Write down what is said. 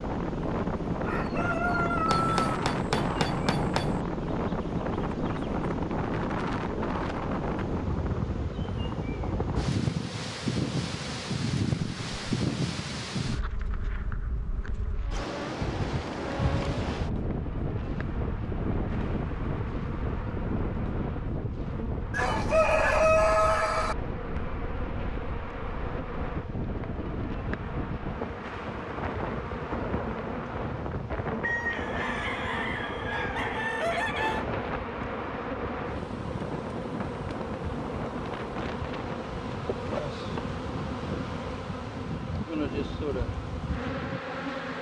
Just sort of